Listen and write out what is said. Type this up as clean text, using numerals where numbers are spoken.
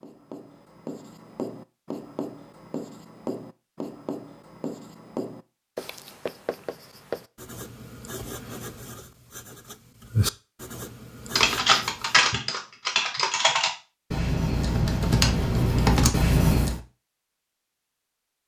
(no speech)